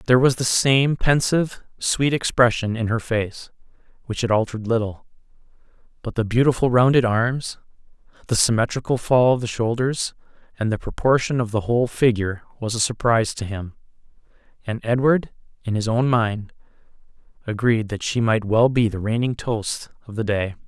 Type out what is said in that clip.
There was the same pensive, sweet expression in her face, which had altered little. But the beautiful rounded arms, the symmetrical fall of the shoulders, and the proportion of the whole figure was a surprise to him. And Edward, in his own mind, agreed that she might well be the reigning toast of the day.